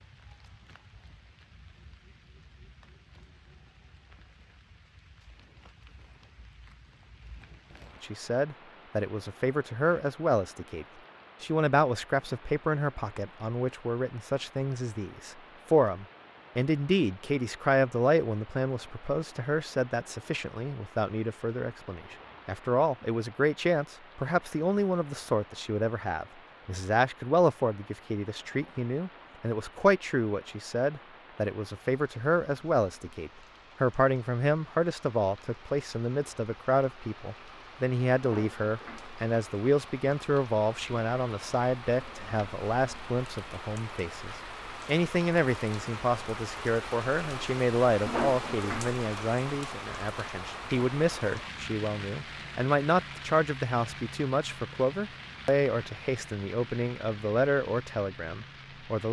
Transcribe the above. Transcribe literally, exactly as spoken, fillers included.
She said that it was a favor to her as well as to Katie. She went about with scraps of paper in her pocket on which were written such things as these. Forum. And indeed, Katie's cry of delight when the plan was proposed to her said that sufficiently, without need of further explanation. After all, it was a great chance, perhaps the only one of the sort that she would ever have. Missus Ashe could well afford to give Katie this treat, he knew, and it was quite true what she said, that it was a favor to her as well as to Katie. Her parting from him, hardest of all, took place in the midst of a crowd of people. Then he had to leave her, and as the wheels began to revolve, she went out on the side deck to have a last glimpse of the home faces. Anything and everything seemed possible to secure it for her, and she made light of all Katie's many anxieties and apprehensions. He would miss her, she well knew, and might not the charge of the house be too much for Clover, or to hasten the opening of the letter or telegram, or the